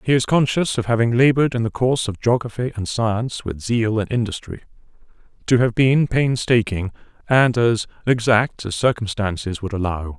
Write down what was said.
He is conscious of having laboured in the course of geography and science with zeal and industry, to have been painstaking and as exact as circumstances would allow.